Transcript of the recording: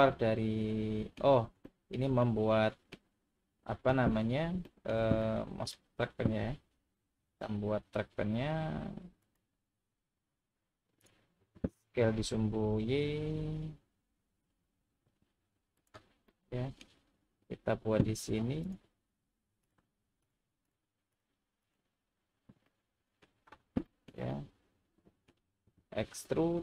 dari ini membuat apa namanya mouse trackpad ya. Kita membuat trackpadnya scale di sumbu Y ya, kita buat di sini. Ya, extrude